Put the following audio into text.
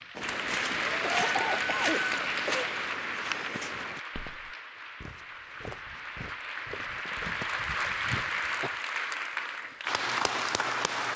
(no speech)